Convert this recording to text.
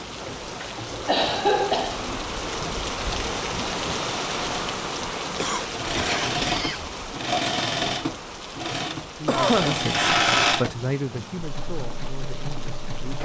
But neither the human soul nor the angels can reach